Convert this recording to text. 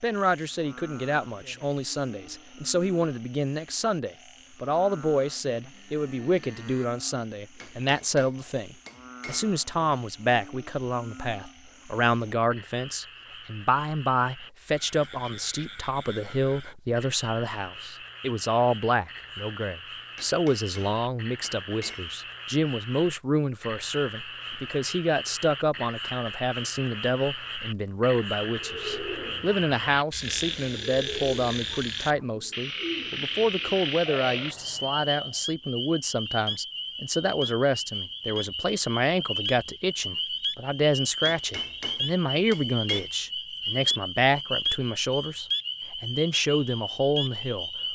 Ben Rogers said he couldn't get out much, only Sundays, and so he wanted to begin next Sunday. But all the boys said it would be wicked to do it on Sunday, and that settled the thing. As soon as Tom was back, we cut along the path, around the garden fence, and by fetched up on the steep top of the hill the other side of the house. It was all black, no gray. So was his long, mixed-up whiskers. Jim was most ruined for a servant, because he got stuck up on account of having seen the devil and been rode by witches. Living in a house and sleeping in a bed pulled on me pretty tight mostly, but before the cold weather I used to slide out and sleep in the woods sometimes, and so that was a rest to me. There was a place on my ankle that got to itching, but I dasn't scratch it, and then my ear begun to itch, and next my back right between my shoulders, and then showed them a hole in the hill